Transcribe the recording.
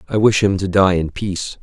I wish him to die in peace.